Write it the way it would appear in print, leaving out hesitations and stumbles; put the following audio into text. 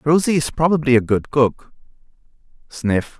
Rosie is probably a good cook. Sniff.